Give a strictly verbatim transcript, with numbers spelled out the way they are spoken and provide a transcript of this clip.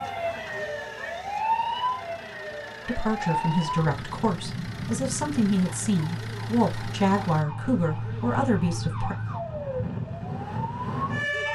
Departure from his direct course, as if something he had seen, wolf, jaguar, cougar, or other beast of prey,